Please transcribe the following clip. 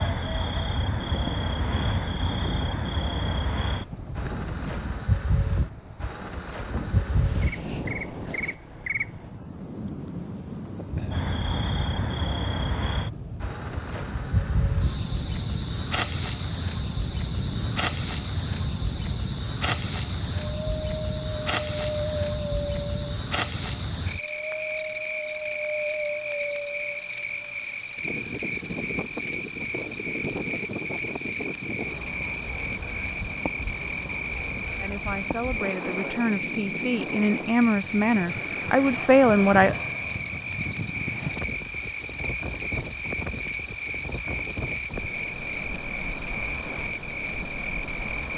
Celebrated the return of CC in an amorous manner, I would fail in what I...